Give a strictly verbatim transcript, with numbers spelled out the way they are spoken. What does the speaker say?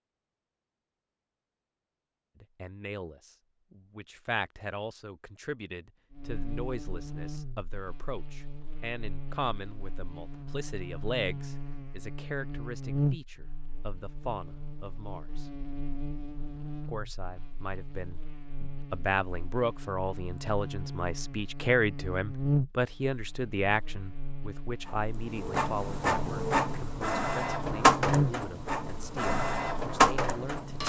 and nailless, which fact had also contributed to the noiselessness of their approach, and in common with a multiplicity of legs, is a characteristic feature of the fauna of Mars. Course, I might have been a babbling brook for all the intelligence my speech carried to him, but he understood the action with which I immediately followed my work, composed principally of aluminum and steel, which they had learned to